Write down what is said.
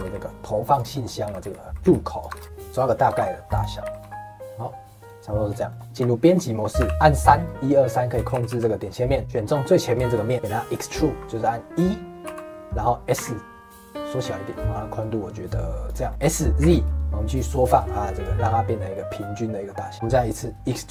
那个投放信箱的这个入口，抓个大概的大小。好，差不多是这样。进入编辑模式，按3，1、2、3可以控制这个点切面，选中最前面这个面，给它 extrude， 就是按1，然后 S 缩小一点，它的宽度我觉得这样 SZ， 我们去缩放它这个，让它变成一个平均的一个大小。我们再一次 extrude。